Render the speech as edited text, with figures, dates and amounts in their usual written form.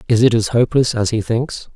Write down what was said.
Is it as hopeless as he thinks?